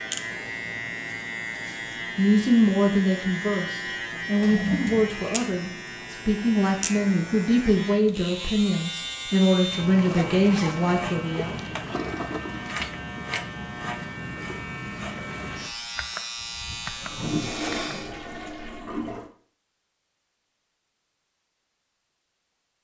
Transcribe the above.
using more than they conversed, and when the 2 words were uttered, speaking like men who deeply weighed their opinions in order to render their gains as likely reality.